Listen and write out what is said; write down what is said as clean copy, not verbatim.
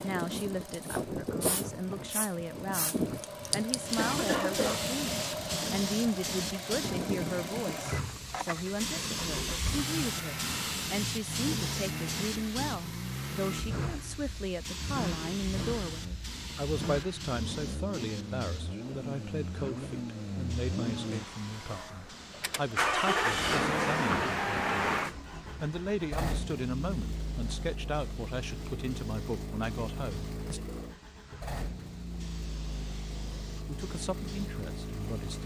Now she lifted up her eyes and looked shyly at Ralph, and he smiled at her well pleased, and deemed it would be good to hear her voice. So he went up to her and greeted her, and she seemed to take his greeting well, though she glanced swiftly at the car line in the doorway. I was by this time so thoroughly embarrassed that I pled cold feet and made my escape from the apartment. I was tightly cross-examined, and the lady understood in a moment and sketched out what I should put into my book when I got home. We took a sudden interest in what is